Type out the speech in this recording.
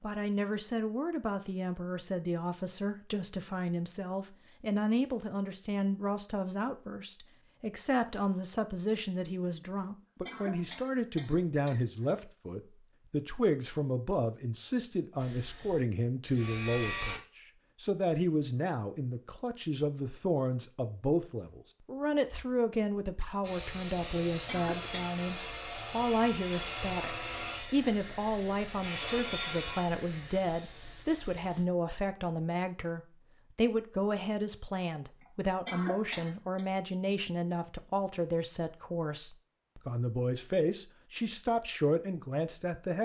"But I never said a word about the Emperor," said the officer, justifying himself, and unable to understand Rostov's outburst, except on the supposition that he was drunk. But when he started to bring down his left foot, the twigs from above insisted on escorting him to the lower perch, so that he was now in the clutches of the thorns of both levels. "Run it through again with the power turned up," Leah said, frowning. "All I hear is static. Even if all life on the surface of the planet was dead, this would have no effect on the Magter. They would go ahead as planned, without emotion or imagination enough to alter their set course." On the boy's face, she stopped short and glanced at the